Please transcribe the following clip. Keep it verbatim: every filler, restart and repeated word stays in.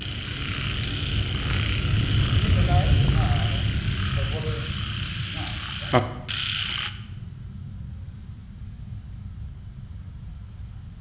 (no speech)